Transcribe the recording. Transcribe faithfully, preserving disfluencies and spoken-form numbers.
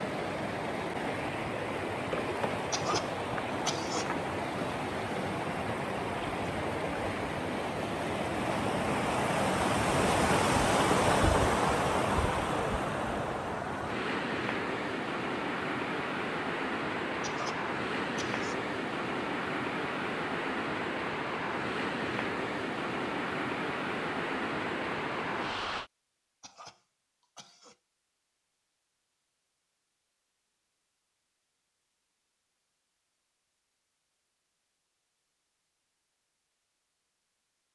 (no speech)